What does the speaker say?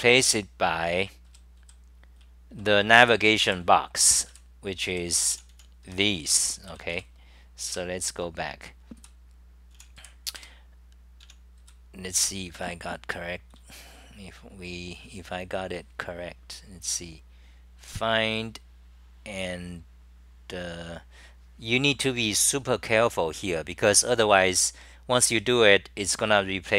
replace it by the navigation box, which is these. Okay, so let's go back. Let's see if I got correct. If I got it correct, let's see. Find, and you need to be super careful here, because otherwise once you do it, it's gonna replace